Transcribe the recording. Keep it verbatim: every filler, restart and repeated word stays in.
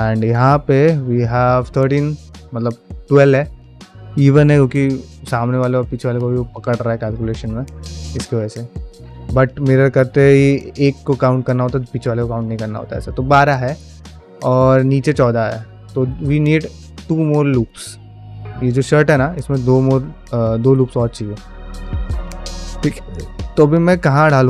And यहाँ पे we have thirteen, मतलब ट्वेल्व है, इवन है क्योंकि सामने वाले और पीछे वाले को भी वो पकड़ रहा है कैलकुलेशन में, इसकी वजह से। बट मिरर करते ही एक को काउंट करना होता है, पीछे वाले को काउंट नहीं करना होता ऐसा। तो बारह है और नीचे चौदह है, तो we need to more loops. ये जो शर्ट है ना, इसमें दो मोर दो लूप्स और चाहिए, ठीक है। तो अभी मैं कहाँ डालूँ